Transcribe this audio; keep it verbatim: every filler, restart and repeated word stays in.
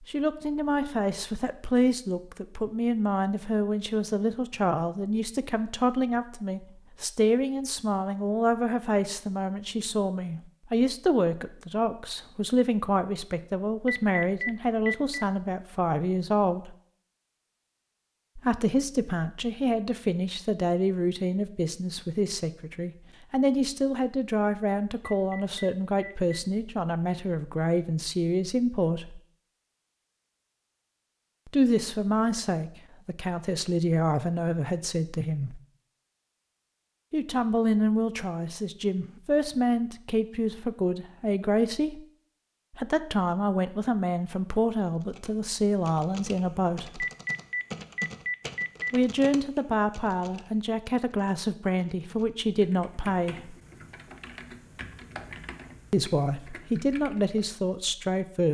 She looked into my face with that pleased look that put me in mind of her when she was a little child and used to come toddling up to me, staring and smiling all over her face the moment she saw me. I used to work at the docks, was living quite respectable, was married and had a little son about five years old. After his departure he had to finish the daily routine of business with his secretary, and then he still had to drive round to call on a certain great personage on a matter of grave and serious import. "Do this for my sake," the Countess Lydia Ivanova had said to him. "You tumble in and we'll try," says Jim. "First man to keep you for good, eh, Gracie?" At that time I went with a man from Port Albert to the Seal Islands in a boat. We adjourned to the bar parlour, and Jack had a glass of brandy, for which he did not pay. His wife. He did not let his thoughts stray further.